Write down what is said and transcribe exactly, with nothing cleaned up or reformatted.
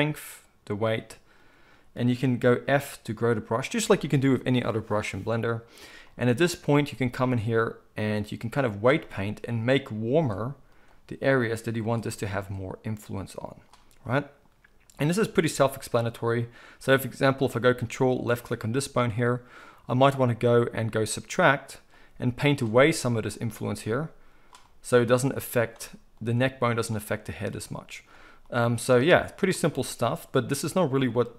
length, the weight, and you can go F to grow the brush, just like you can do with any other brush in Blender. And at this point, you can come in here and you can kind of weight paint and make warmer the areas that you want this to have more influence on, right? And this is pretty self-explanatory. So for example, if I go Control left click on this bone here, I might want to go and go subtract and paint away some of this influence here, so it doesn't affect, the neck bone doesn't affect the head as much. Um, so yeah, pretty simple stuff, but this is not really what